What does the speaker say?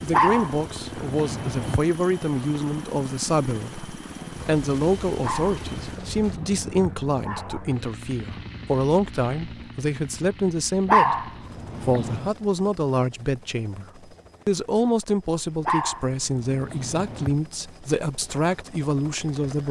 The Green Box was the favorite amusement of the Sabelo, and the local authorities seemed disinclined to interfere. For a long time, they had slept in the same bed, for the hut was not a large bedchamber. It is almost impossible to express in their exact limits the abstract evolutions of the